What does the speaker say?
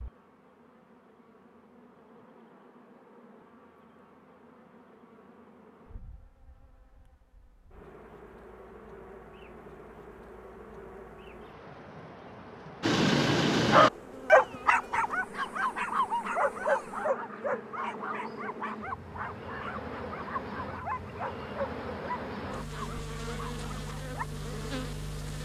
(no speech)